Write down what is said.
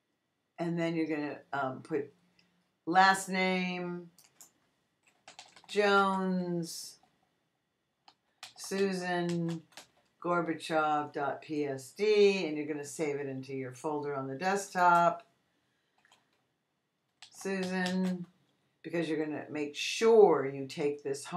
And then you're going to put last name, Jones, Susan, Gorbachev.psd, and you're going to save it into your folder on the desktop. Susan, because you're going to make sure you take this